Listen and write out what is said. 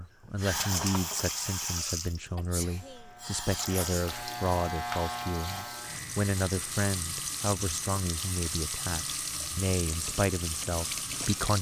unless indeed such symptoms have been shown early. Suspect the other of fraud or false dealings. When another friend, however strongly he may be attacked, may, in spite of himself, be conscious